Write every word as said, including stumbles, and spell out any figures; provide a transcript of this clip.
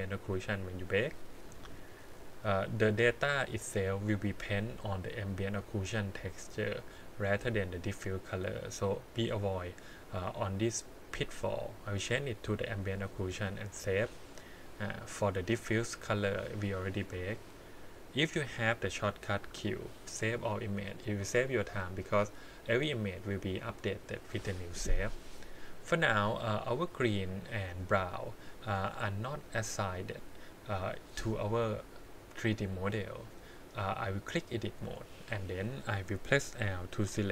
no occlusion when you bake. Uh, the data itself will depend on the ambient occlusion texture rather than the diffuse color. So be avoid uh, on this pitfall. I will change it to the ambient occlusion and save. Uh, for the diffuse color we already baked. If you have the shortcut Q, save all image, it will save your time because every image will be updated with the new save. For now, uh, our green and brown uh, are not assigned uh, to our three D model. Uh, I will click edit mode and then I will press L to select